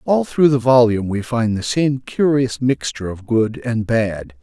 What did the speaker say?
All through the volume we find the same curious mixture of good and bad.